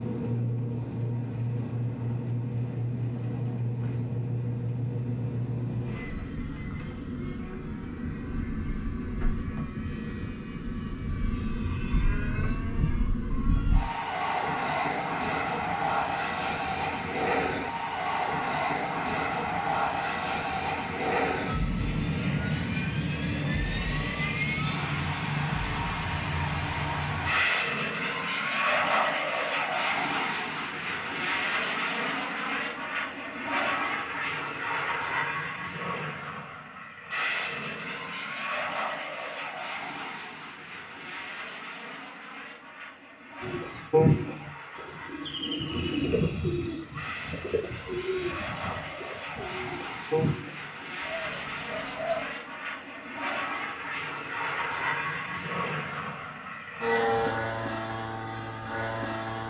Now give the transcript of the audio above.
(no speech)